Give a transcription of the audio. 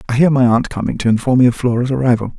I hear my aunt coming to inform me of Flora's arrival.